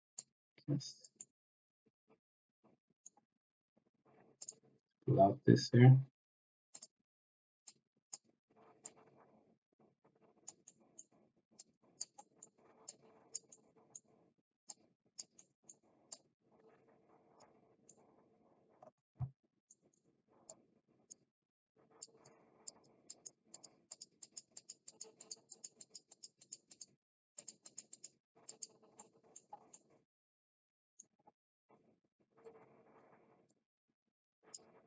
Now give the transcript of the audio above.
Yes. Love this here.